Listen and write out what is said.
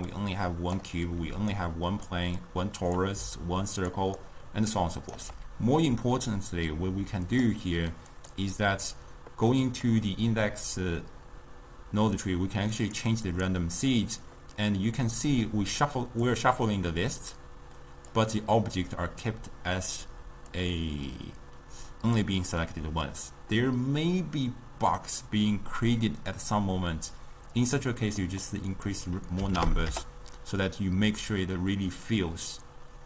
we only have one cube, we only have one plane, one torus, one circle, and so on and so forth. More importantly, what we can do here is that going to the index node tree, we can actually change the random seeds, and you can see we're shuffling the list, but the objects are kept as only being selected once. There may be bugs being created at some moment. In such a case, you just increase more numbers so that you make sure it really feels